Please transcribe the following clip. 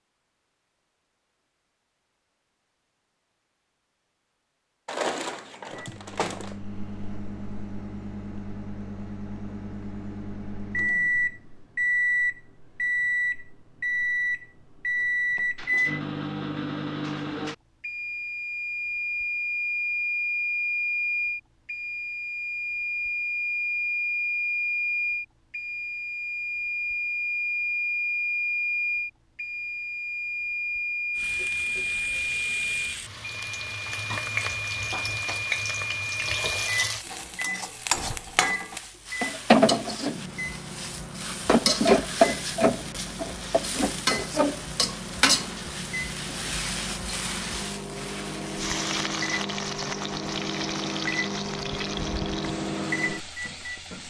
(no speech)